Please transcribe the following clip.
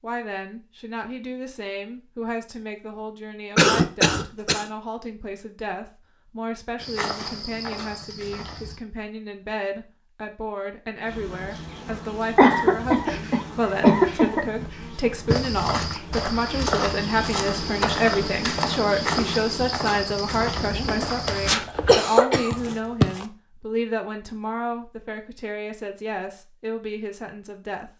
Why then, should not he do the same, who has to make the whole journey of life down to the final halting place of death, more especially when the companion has to be his companion in bed, at board, and everywhere, as the wife is to her husband? Well then, said the cook, take spoon and all. The Camacho's gold and happiness furnish everything. In short, he shows such signs of a heart crushed by suffering, that all we who know him believe that when tomorrow the fair Quiteria says yes, it will be his sentence of death.